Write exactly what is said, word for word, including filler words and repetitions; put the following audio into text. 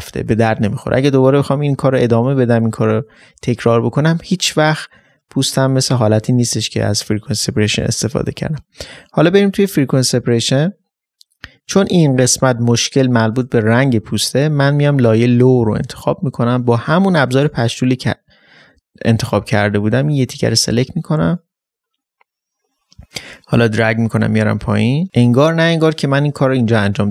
به درد نمیخوره. اگه دوباره بخوام این کارو ادامه بدم، این کارو تکرار بکنم، هیچ وقت پوستم مثل حالتی نیستش که از فریکوئنسی سپریشن استفاده کردم. حالا بریم توی فریکوئنسی سپریشن. چون این قسمت مشکل مربوط به رنگ پوسته، من میام لایه لو رو انتخاب میکنم. با همون ابزار پشتولی که انتخاب کرده بودم این یه تیکه رو سلکت میکنم، حالا درگ میکنم میارم پایین. انگار نه انگار که من این کار رو اینجا انجام